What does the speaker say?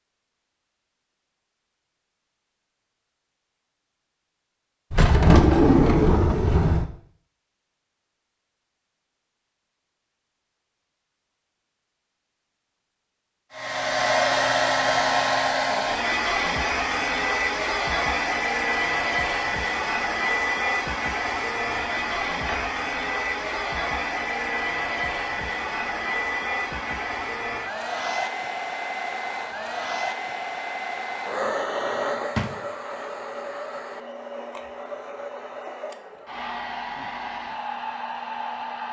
(no speech)